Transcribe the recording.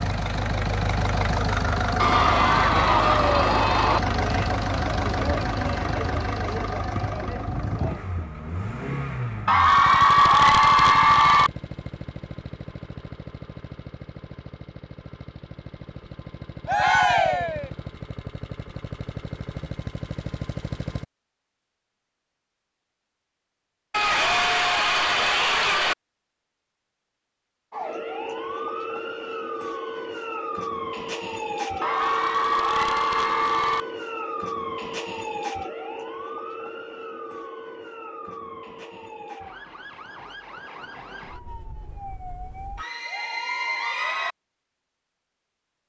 (no speech)